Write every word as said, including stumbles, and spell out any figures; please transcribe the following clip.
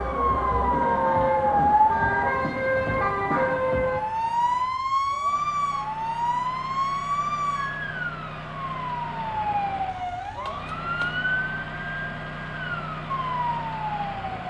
(no speech)